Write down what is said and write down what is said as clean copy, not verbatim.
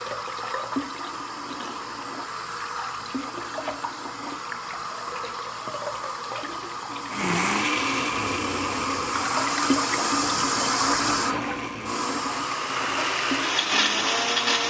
(no speech)